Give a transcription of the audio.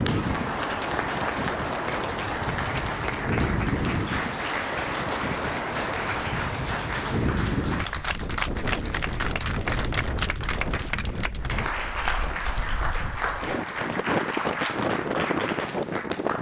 (no speech)